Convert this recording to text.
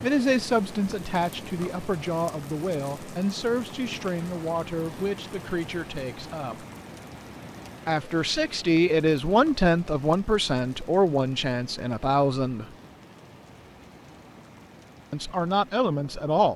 It is a substance attached to the upper jaw of the whale and serves to strain the water which the creature takes up. After 60, it is 0.1% or 1 chance in 1,000. Are not elements at all.